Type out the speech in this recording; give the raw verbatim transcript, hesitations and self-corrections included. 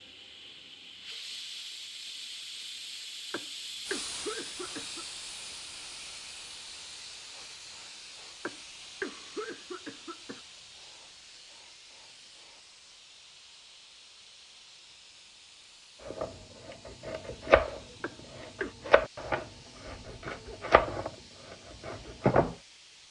(no speech)